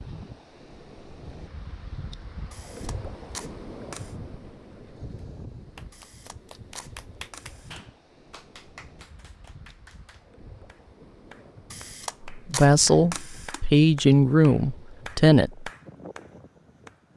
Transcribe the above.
Vassal, page and groom, tenant.